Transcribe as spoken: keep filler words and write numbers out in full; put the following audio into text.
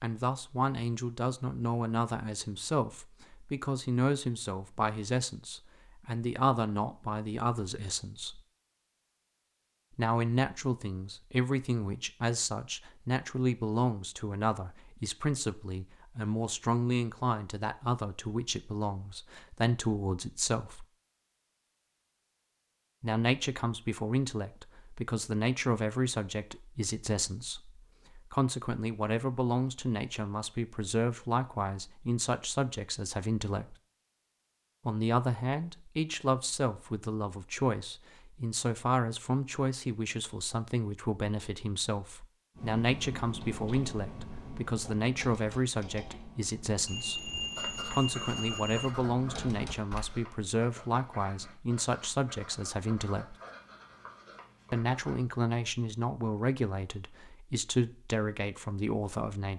and thus one angel does not know another as himself, because he knows himself by his essence, and the other not by the other's essence. Now in natural things, everything which, as such, naturally belongs to another is principally and more strongly inclined to that other to which it belongs, than towards itself. Now nature comes before intellect, because the nature of every subject is its essence. Consequently, whatever belongs to nature must be preserved likewise in such subjects as have intellect. On the other hand, each loves self with the love of choice, in so far as from choice he wishes for something which will benefit himself. Now nature comes before intellect, because the nature of every subject is its essence. Consequently, whatever belongs to nature must be preserved likewise in such subjects as have intellect. A natural inclination is not well regulated, is to derogate from the author of nature.